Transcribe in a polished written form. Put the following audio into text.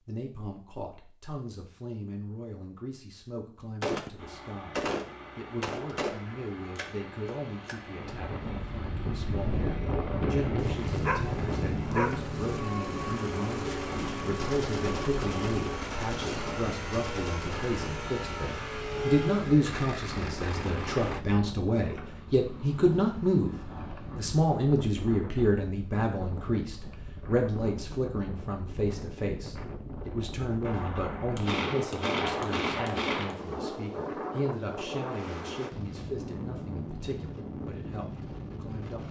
The napalm caught. Tongues of flame and roiling, greasy smoke climbed up to the sky. It would work, he knew, if they could only keep the attack in the flank of this walled area. Generations of attackers had bruised, broken, and undermined it. Repairs had been quickly made, patches thrust roughly into place and fixed them. He did not lose consciousness as the truck bounced away, yet he could not move. The small images reappeared and the babble increased, red lights flickering from face to face. It was turned on, but only a hiss of atmospheric static came from the speaker. He ended up shouting and shaking his fist at nothing in particular, but it helped. Climbed up